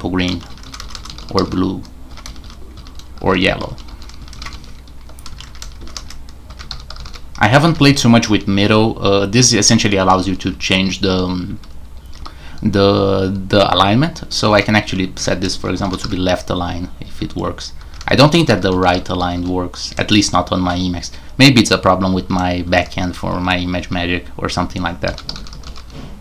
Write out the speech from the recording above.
green or blue or yellow. I haven't played so much with middle. This essentially allows you to change the alignment, so I can actually set this, for example, to be left aligned if it works. I don't think that the right aligned works, at least not on my Emacs. Maybe it's a problem with my backend for my ImageMagick or something like that.